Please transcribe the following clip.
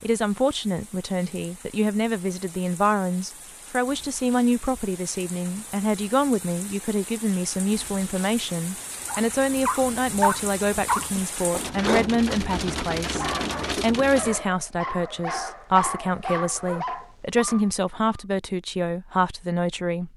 "It is unfortunate," returned he, "that you have never visited the environs, for I wish to see my new property this evening, and had you gone with me, you could have given me some useful information, and it's only a fortnight more till I go back to Kingsport, and Redmond and Patty's Place." "And where is this house that I purchase?" asked the Count carelessly, addressing himself half to Bertuccio, half to the notary.